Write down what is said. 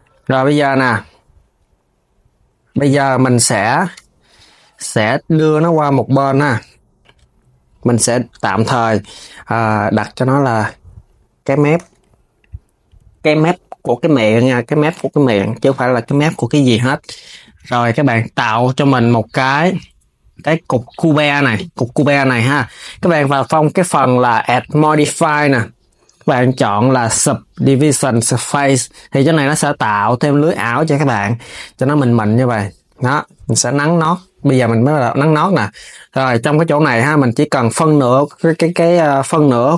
Rồi bây giờ nè, bây giờ mình sẽ đưa nó qua một bên ha. Mình sẽ tạm thời đặt cho nó là cái mép của cái miệng nha, cái mép của cái miệng chứ không phải là cái mép của cái gì hết. Rồi các bạn tạo cho mình một cái cục cube này ha. Các bạn vào cái phần là add modify nè, các bạn chọn là subdivision surface thì chỗ này nó sẽ tạo thêm lưới ảo cho các bạn, cho nó mịn như vậy đó. Mình sẽ nắn nót, bây giờ mình mới là nắn nót nè. Rồi trong cái chỗ này ha, mình chỉ cần phân nửa phân nửa